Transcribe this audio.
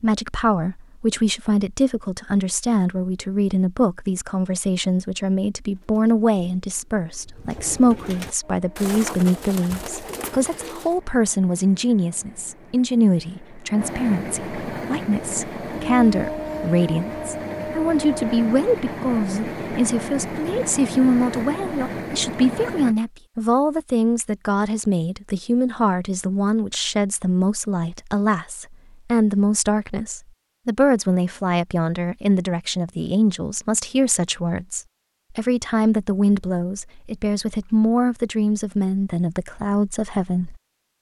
magic power, which we should find it difficult to understand were we to read in a book these conversations which are made to be borne away and dispersed, like smoke wreaths by the breeze beneath the leaves. Cosette's whole person was ingenuousness, ingenuity, transparency, lightness, candor, radiance. I want you to be well because, in the first place, if you are not well, I should be very unhappy. Of all the things that God has made, the human heart is the one which sheds the most light, alas, and the most darkness. The birds, when they fly up yonder, in the direction of the angels, must hear such words. Every time that the wind blows, it bears with it more of the dreams of men than of the clouds of heaven.